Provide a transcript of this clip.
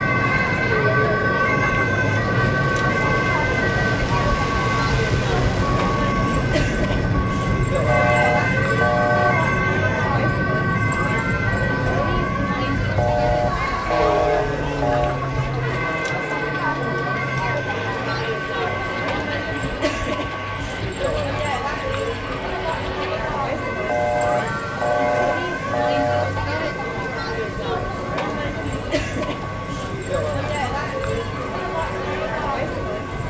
(no speech)